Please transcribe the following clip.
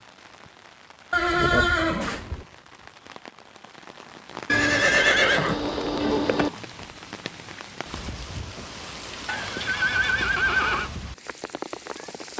(no speech)